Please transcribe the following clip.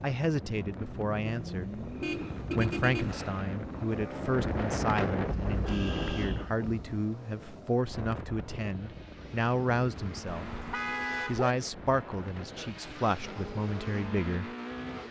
I hesitated before I answered. When Frankenstein, who had at first been silent and indeed appeared hardly to have force enough to attend, now roused himself, his eyes sparkled and his cheeks flushed with momentary vigor.